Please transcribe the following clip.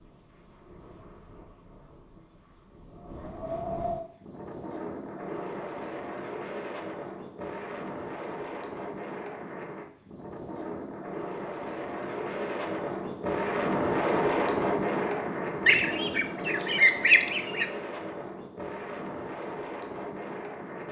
(no speech)